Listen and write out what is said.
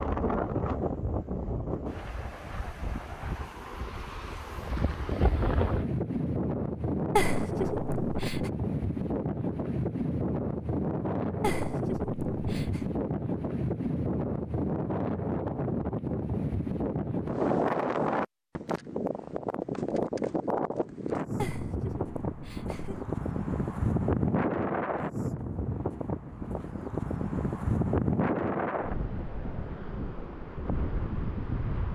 (no speech)